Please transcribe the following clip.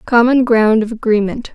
Common ground of agreement.